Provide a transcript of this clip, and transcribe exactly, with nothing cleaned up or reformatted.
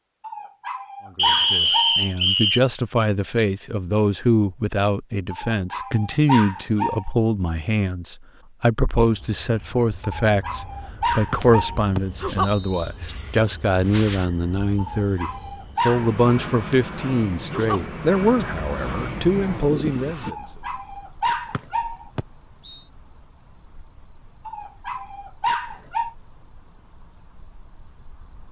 Exists, and to justify the faith of those who, without a defense, continued to uphold my hands, I propose to set forth the facts by correspondence and otherwise. Just got near on the nine thirty. Sold the bunch for fifteen straight. There were, however, two imposing residents.